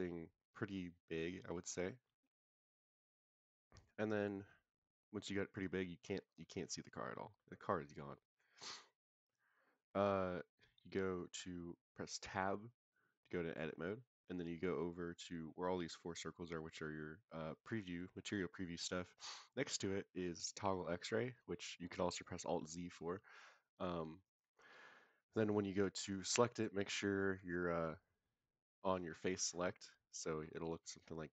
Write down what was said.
pretty big, I would say. And then once you get pretty big, you can't see the car at all. The car is gone. You go to press tab to go to edit mode, and then you go over to where all these 4 circles are, which are your material preview stuff. Next to it is toggle X-ray, which you can also press Alt-Z for. Then when you go to select it, make sure you're on your face select, so it'll look something like